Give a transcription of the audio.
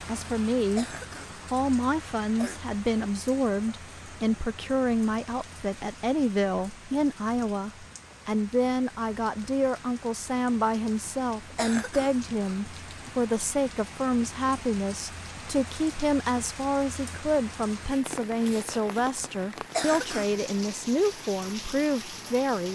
As for me, all my funds had been absorbed in procuring my outfit at Eddyville in Iowa. And then I got dear Uncle Sam by himself and begged him, for the sake of Firm's happiness, to keep him as far as he could from Pennsylvania. Sylvester. Skill trade in this new form proved very